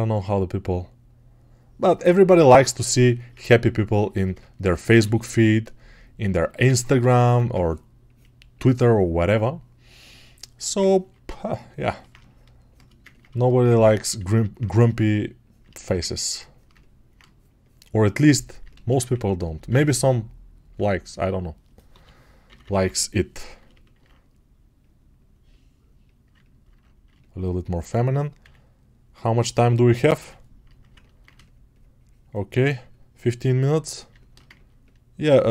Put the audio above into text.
don't know how the people... But everybody likes to see happy people in their Facebook feed, in their Instagram or Twitter or whatever. So, yeah. Nobody likes grumpy faces. Or at least most people don't. Maybe some likes, I don't know. Likes it. A little bit more feminine. How much time do we have? Okay, 15 minutes. Yeah,